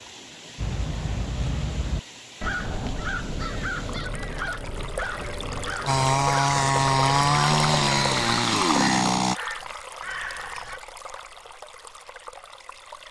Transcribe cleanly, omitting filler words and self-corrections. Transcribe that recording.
(no speech)